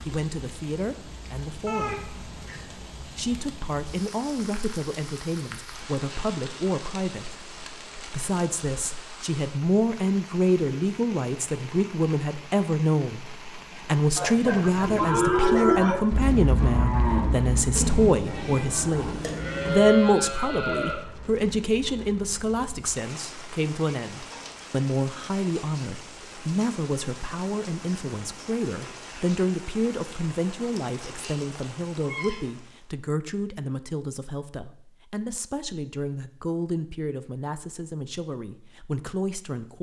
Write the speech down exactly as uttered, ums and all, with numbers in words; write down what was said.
He went to the theater and the forum. She took part in all reputable entertainment, whether public or private. Besides this, she had more and greater legal rights than Greek women had ever known, and was treated rather as the peer and companion of man than as his toy or his slave. Then, most probably, her education in the scholastic sense came to an end. When more highly honored, never was her power and influence greater than during the period of conventual life extending from Hilda of Whitby to Gertrude and the Matildas of Helfta, and especially during that golden period of monasticism and chivalry, when cloister and